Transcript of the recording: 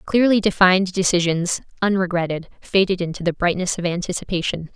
Clearly defined decisions, unregretted, faded into the brightness of anticipation.